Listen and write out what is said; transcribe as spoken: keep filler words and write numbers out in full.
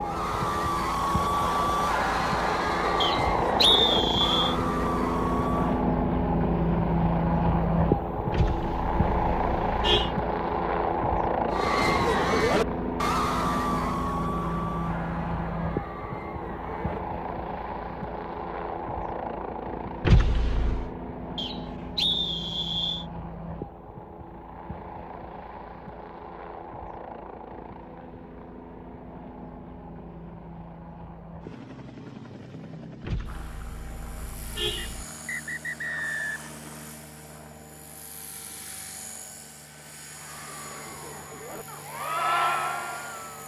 (no speech)